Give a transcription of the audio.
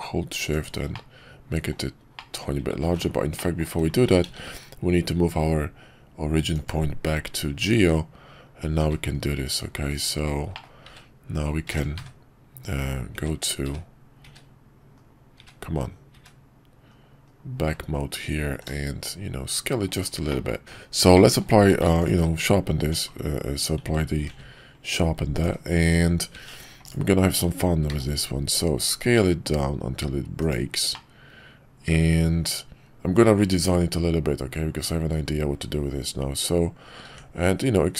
hold shift and make it a tiny bit larger. But in fact, before we do that, we need to move our origin point back to geo, and now we can do this. Okay, so now we can go to, come on, back mode here, and you know, scale it just a little bit. So let's apply you know, sharpen this, so apply the sharpen there, and we're gonna have some fun with this one. So scale it down until it breaks, and I'm gonna redesign it a little bit, okay, because I have an idea what to do with this now. So, and you know,